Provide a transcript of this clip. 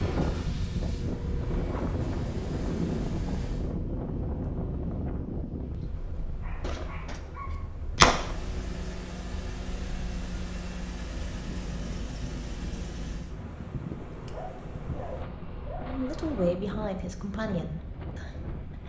A little way behind his companion.